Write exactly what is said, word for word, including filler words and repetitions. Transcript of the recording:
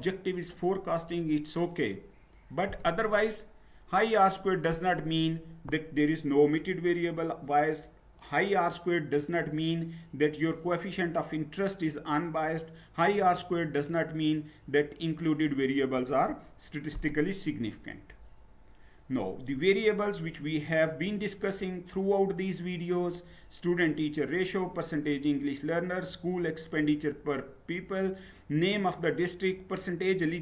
objective is forecasting, it's okay. But otherwise, high R squared does not mean that there is no omitted variable bias. High R squared does not mean that your coefficient of interest is unbiased. High R squared does not mean that included variables are statistically significant. No, the variables which we have been discussing throughout these videos, student-teacher ratio, percentage English learners, school expenditure per people, name of the district, percentage